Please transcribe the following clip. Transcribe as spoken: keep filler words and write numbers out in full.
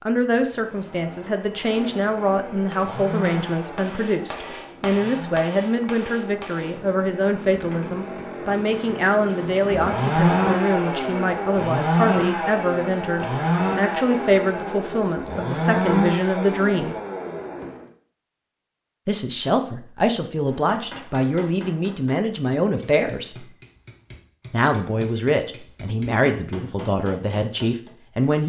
Under those circumstances had the change now wrought in the household arrangements been produced, and in this way had Midwinter's victory over his own fatalism, by making Allan the daily occupant of a room which he might otherwise hardly ever have entered, actually favored the fulfilment of the second vision of the dream. Missus Shelfer, I shall feel obliged by your leaving me to manage my own affairs. Now the boy was rich, and he married the beautiful daughter of the head chief, and when